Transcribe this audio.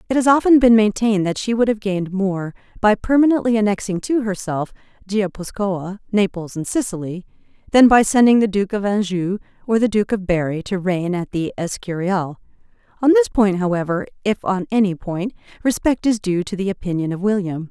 It has often been maintained that she would have gained more by permanently annexing to herself Giaposcoa, Naples, and Sicily, than by sending the Duke of Anjou or the Duke of Berry to reign at the Escurial. On this point, however, if on any point, respect is due to the opinion of William.